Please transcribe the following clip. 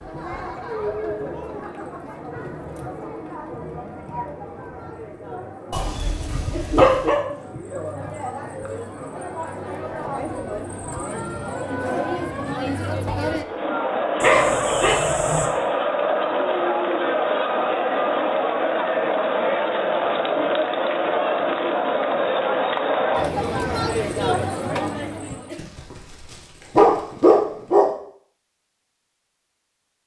(no speech)